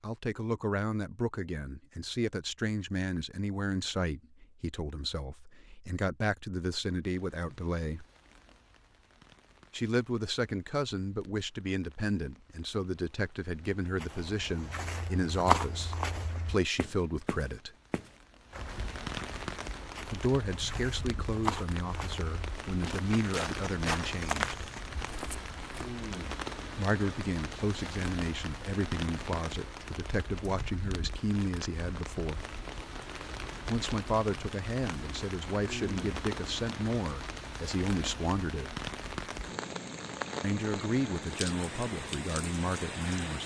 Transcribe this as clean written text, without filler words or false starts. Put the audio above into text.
"I'll take a look around that brook again and see if that strange man is anywhere in sight," he told himself, and got back to the vicinity without delay. She lived with a second cousin but wished to be independent, and so the detective had given her the position in his office, a place she filled with credit. The door had scarcely closed on the officer when the demeanor of the other man changed. Margaret began a close examination of everything in the closet, the detective watching her as keenly as he had before. "Once my father took a hand and said his wife shouldn't give Dick a cent more, as he only squandered it." Ranger agreed with the general public regarding Margaret Manners.